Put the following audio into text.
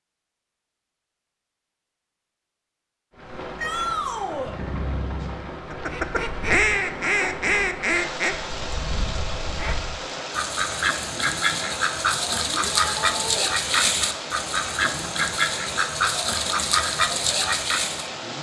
(no speech)